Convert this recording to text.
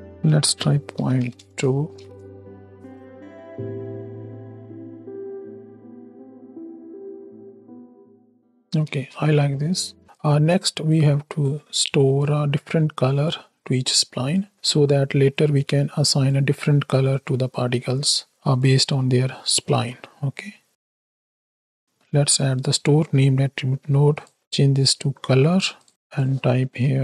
Let's try 0.2. Okay, I like this. Next we have to store a different color to each spline so that later we can assign a different color to the particles based on their spline. Okay, let's add the store named attribute node, change this to color and type here